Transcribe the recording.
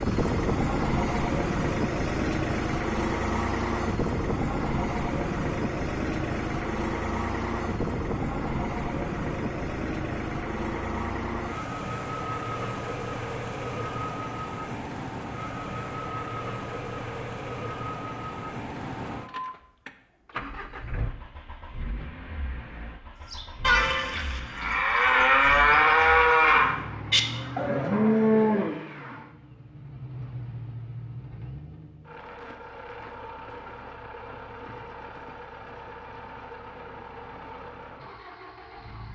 (no speech)